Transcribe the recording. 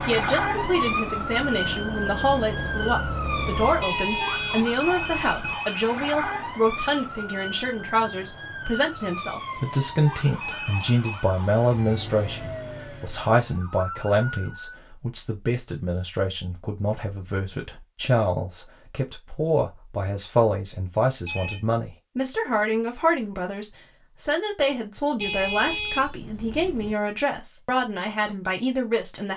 He had just completed his examination when the hall lights flew up, the door opened, and the owner of the house, a jovial, rotund figure in shirt and trousers, presented himself. The discontent engendered by maladministration was heightened by calamities which the best administration could not have averted. Charles, kept poor by his follies and vices, wanted money. Mr. Harding of Harding Brothers said that they had sold you their last copy, and he gave me your address. Rod and I had him by either wrist, and the